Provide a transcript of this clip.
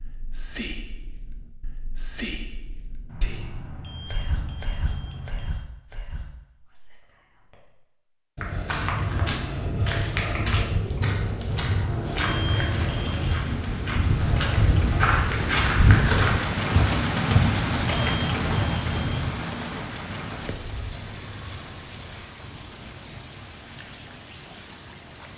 (no speech)